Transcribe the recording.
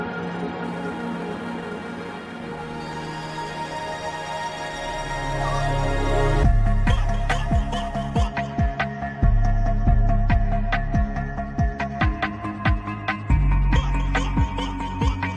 (no speech)